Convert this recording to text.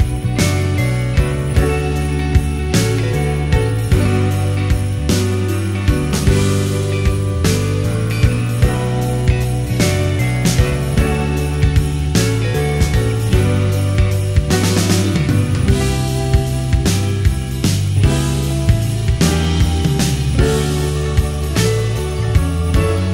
(no speech)